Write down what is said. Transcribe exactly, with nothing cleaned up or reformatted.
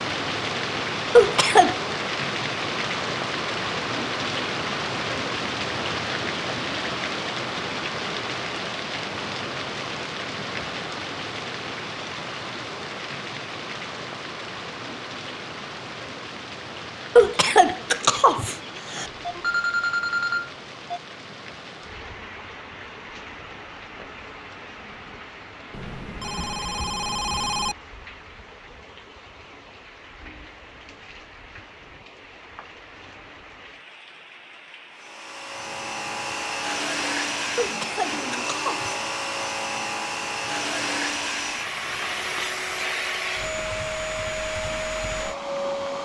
Cough.